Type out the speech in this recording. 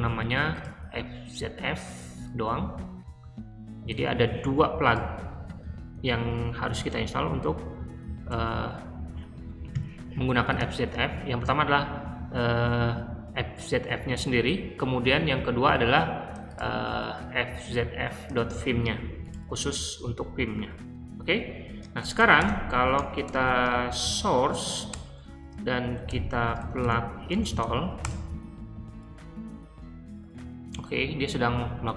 namanya FZF doang. Jadi ada 2 plug yang harus kita install untuk menggunakan FZF. Yang pertama adalah FZF nya sendiri, kemudian yang kedua adalah FZF.vim nya, khusus untuk vim nya. Oke. Nah sekarang kalau kita source dan kita plug install, oke, dia sedang melakukan